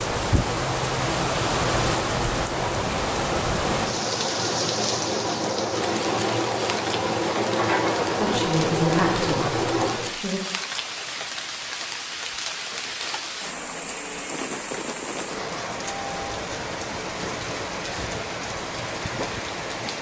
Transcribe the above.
Actually, it isn't active.